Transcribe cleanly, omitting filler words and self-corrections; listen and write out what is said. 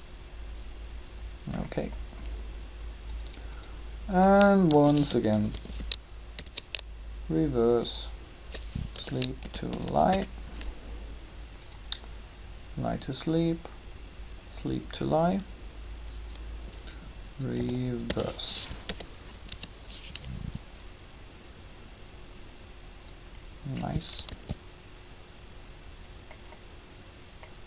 Okay. And once again, reverse sleep to light, light to sleep, sleep to light, reverse. Nice.